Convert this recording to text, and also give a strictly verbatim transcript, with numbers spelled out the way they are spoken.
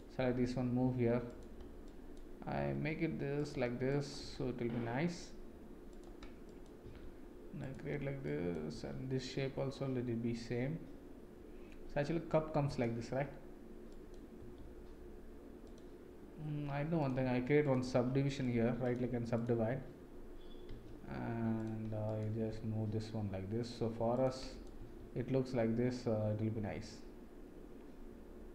select this one, move here. I make it this like this, so it will be nice. And I create like this, and this shape also let it be same. So actually cup comes like this, right? Mm, I know one thing, I create one subdivision here, right click and subdivide, and I just move this one like this. So for us it looks like this, uh, it will be nice.